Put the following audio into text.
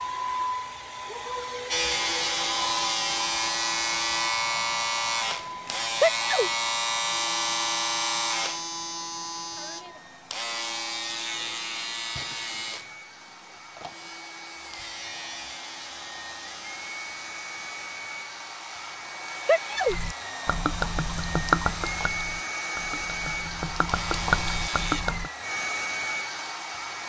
(no speech)